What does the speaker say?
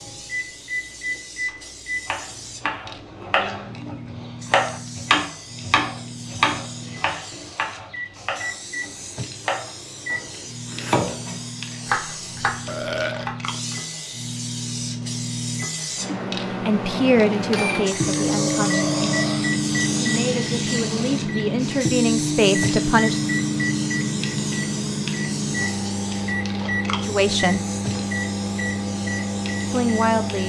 And peered into the face of the unconscious man. He made as if he would leap the intervening space to punish the situation. Whistling wildly,